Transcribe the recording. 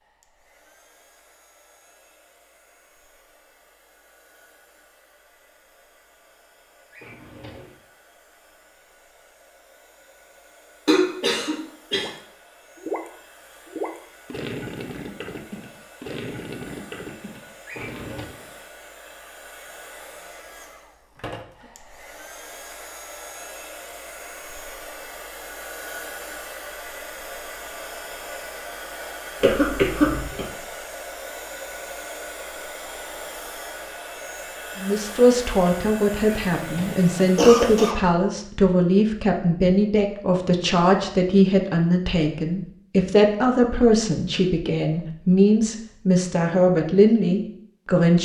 Mistress taught her what had happened and sent her to the palace to relieve Captain Bennydeck of the charge that he had undertaken. "If that other person," she began, "means Mr. Herbert Linley," grinned